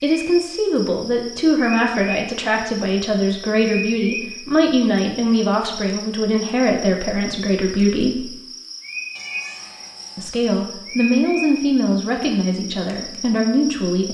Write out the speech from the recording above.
It is conceivable that two hermaphrodites attracted by each other's greater beauty might unite and leave offspring which would inherit their parents' greater beauty. On the scale, the males and females recognize each other and are mutually